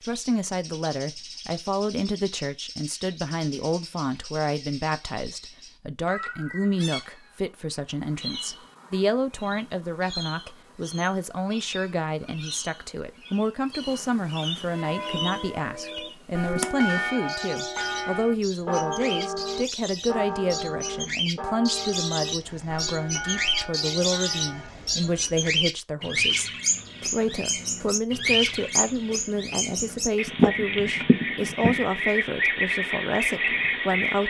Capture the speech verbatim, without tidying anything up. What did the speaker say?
Thrusting aside the letter, I followed into the church and stood behind the old font where I had been baptized, a dark and gloomy nook fit for such an entrance. The yellow torrent of the Rappahannock was now his only sure guide, and he stuck to it. A more comfortable summer home for a night could not be asked, and there was plenty of food, too. Although he was a little dazed, Dick had a good idea of direction, and he plunged through the mud which was now growing deep toward the little ravine in which they had hitched their horses. Later, for ministers to every movement and anticipate every wish is also a favorite with the thoracic when out